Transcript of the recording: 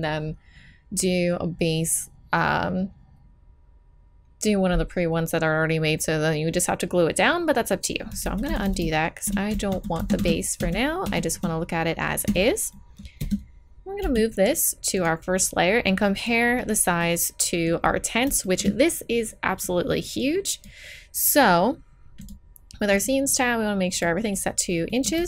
then do a base, do one of the pre-ones that are already made, so then you just have to glue it down, but that's up to you. So I'm going to undo that because I don't want the base for now. I just want to look at it as is. We're going to move this to our first layer and compare the size to our tents, which this is absolutely huge. So with our scenes tab, we want to make sure everything's set to inches.